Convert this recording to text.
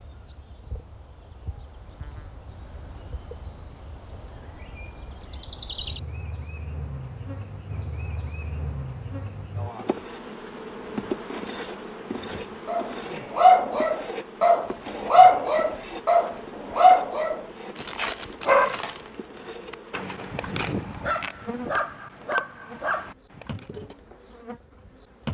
(no speech)